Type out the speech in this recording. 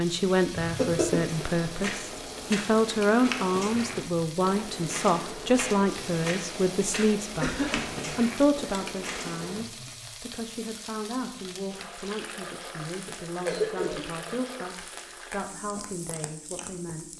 and she went there for a certain purpose. He felt her own arms that were white and soft, just like hers, with the sleeves back, and thought about those times because she had found out in Walker's Financial Dictionary that belonged to Grandpapa Gilchrist about the halcyon days, what they meant.